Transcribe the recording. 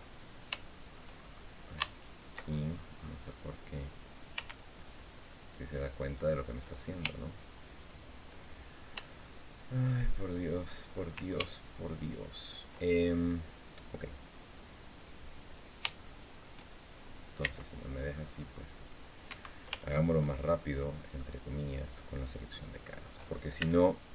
Aquí, no sé por qué, si se da cuenta de lo que me está haciendo, ¿no? Ay, por Dios, por Dios, por Dios. Ok. Entonces, si no me deja así, pues hagámoslo más rápido, entre comillas, con la selección de caras, porque si no